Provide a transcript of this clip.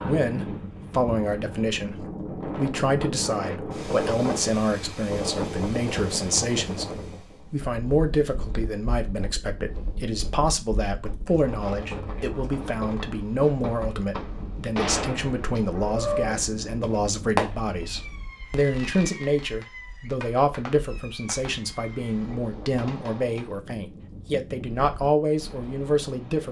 When, following our definition, we try to decide what elements in our experience are the nature of sensations, we find more difficulty than might have been expected. It is possible that, with fuller knowledge, it will be found to be no more ultimate than the distinction between the laws of gases and the laws of rigid bodies. Their intrinsic nature, though they often differ from sensations by being more dim or vague or faint, yet they do not always or universally differ